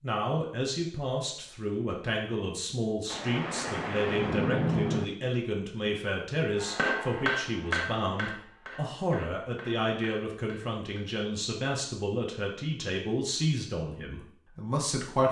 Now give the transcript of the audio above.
Now, as you passed through a tangle of small streets that led in directly to the elegant Mayfair Terrace for which he was bound, a horror at the idea of confronting Joan Sebastable at her tea table seized on him. I must sit quite